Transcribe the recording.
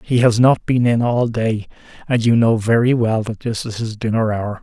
He has not been in all day, and you know very well that this is his dinner hour.